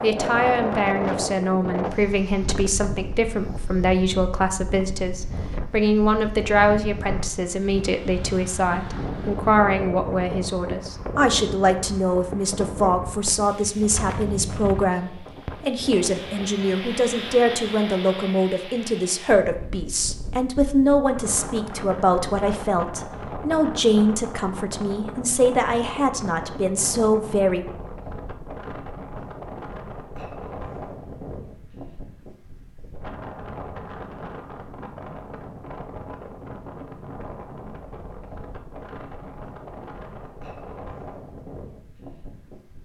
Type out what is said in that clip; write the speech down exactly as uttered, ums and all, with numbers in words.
the attire and bearing of Sir Norman proving him to be something different from their usual class of visitors, bringing one of the drowsy apprentices immediately to his side, inquiring what were his orders. I should like to know if Mister Fogg foresaw this mishap in his program. And here's an engineer who doesn't dare to run the locomotive into this herd of beasts. And with no one to speak to about what I felt. No Jane to comfort me and say that I had not been so very...